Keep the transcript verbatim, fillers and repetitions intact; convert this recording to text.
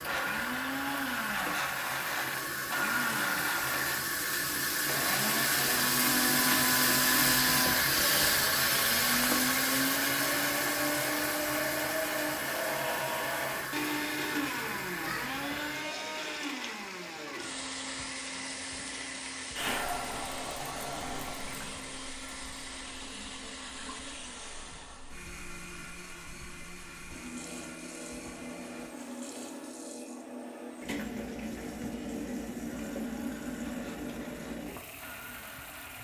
(no speech)